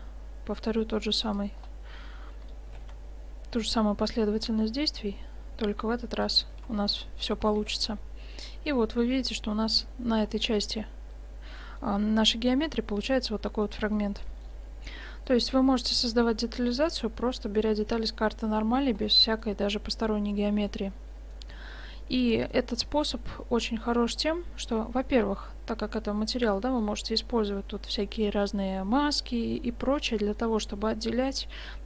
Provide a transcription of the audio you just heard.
повторю ту же самую последовательность действий, только в этот раз у нас все получится. И вот вы видите, что у нас на этой части нашей геометрии получается вот такой вот фрагмент. То есть вы можете создавать детализацию, просто беря детали с карты нормали, без всякой даже посторонней геометрии. И этот способ очень хорош тем, что, во-первых, так как это материал, да, вы можете использовать тут всякие разные маски и прочее для того, чтобы отделять